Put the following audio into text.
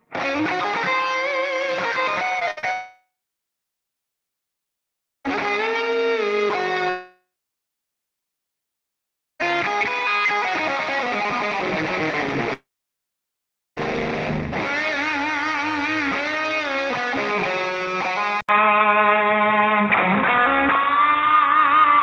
(no speech)